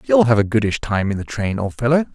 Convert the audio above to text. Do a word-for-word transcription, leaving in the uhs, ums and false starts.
You'll have a goodish time in the train, old fellow.